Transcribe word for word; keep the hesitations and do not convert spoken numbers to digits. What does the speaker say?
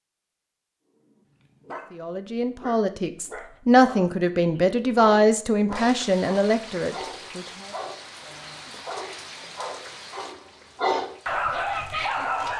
Theology and politics. Nothing could have been better devised to impassion an electorate.